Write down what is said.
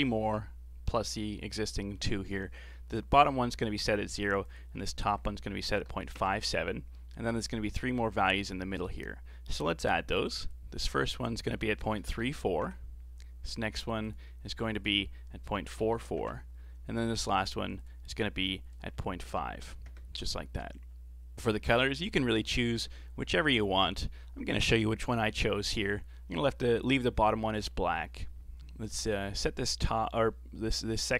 more plus the existing 2 here. The bottom one's going to be set at 0, and this top one's going to be set at 0.57, and then there's going to be 3 more values in the middle here. So let's add those. This first one's going to be at 0.34. This next one is going to be at 0.44, and then this last one is going to be at 0.5, just like that. For the colors, you can really choose whichever you want. I'm going to show you which one I chose here. I'm going to leave the bottom one as black. Let's set this top or this second